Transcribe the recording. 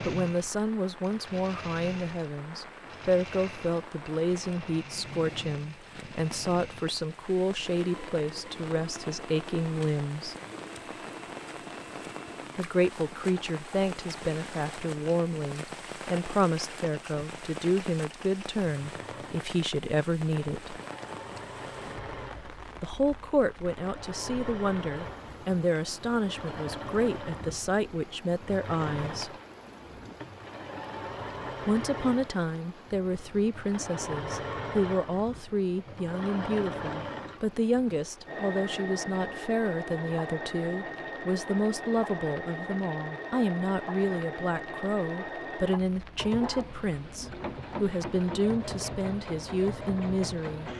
But when the sun was once more high in the heavens, Ferko felt the blazing heat scorch him, and sought for some cool, shady place to rest his aching limbs. The grateful creature thanked his benefactor warmly, and promised Ferko to do him a good turn if he should ever need it. The whole court went out to see the wonder, and their astonishment was great at the sight which met their eyes. Once upon a time there were 3 princesses, who were all 3 young and beautiful, but the youngest, although she was not fairer than the other 2, was the most lovable of them all. I am not really a black crow, but an enchanted prince, who has been doomed to spend his youth in misery.